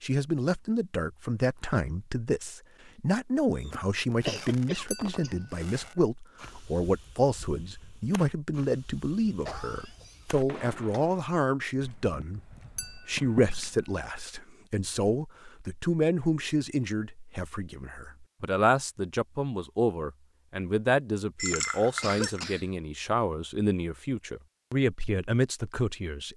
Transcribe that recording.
she has been left in the dark from that time to this, not knowing how she might have been misrepresented by Miss Gwilt, or what falsehoods you might have been led to believe of her. So, after all the harm she has done, she rests at last, and so the 2 men whom she has injured have forgiven her. But alas, the Japam was over, and with that disappeared all signs of getting any showers in the near future. Reappeared amidst the courtiers